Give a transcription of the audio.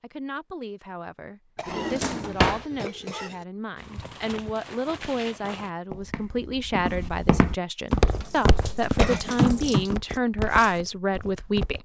I could not believe, however, that this was at all the notion she had in mind, and what little poise I had was completely shattered by the suggestion, so that for the time being turned her eyes red with weeping.